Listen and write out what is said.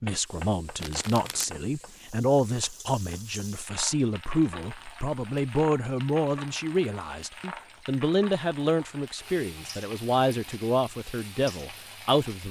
Miss Gramont is not silly, and all this homage and facile approval probably bored her more than she realized. And Belinda had learnt from experience that it was wiser to go off with her devil out of the